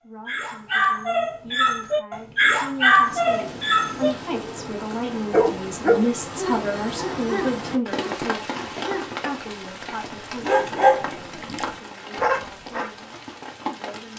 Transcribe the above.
rock comfortably, feet a little tagged, hanging past feet, on the heights where the lightning plays and the mists hover, our school good timber and oak, year after year taught their toys to be quiet, and the real tall things, red and